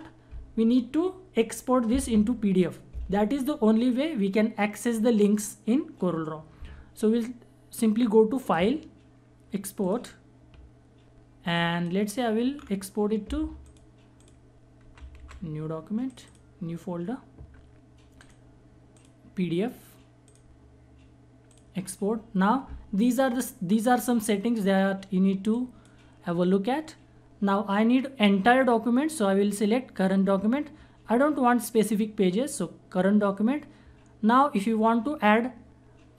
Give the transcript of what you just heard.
we need to export this into PDF. That is the only way we can access the links in CorelDRAW. So we'll simply go to File, Export, and let's say I will export it to new document, new folder, PDF, export. Now these are some settings that you need to have a look at. Now I need entire document, so I will select current document. I don't want specific pages, so current document. Now if you want to add